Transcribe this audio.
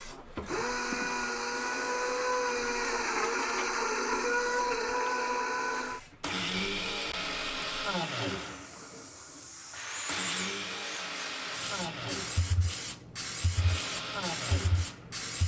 (no speech)